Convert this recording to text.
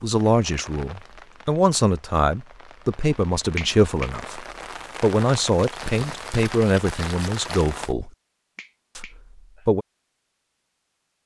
was a largish rule, and once on a time, the paper must have been cheerful enough. But when I saw it, paint, paper, and everything were most doleful.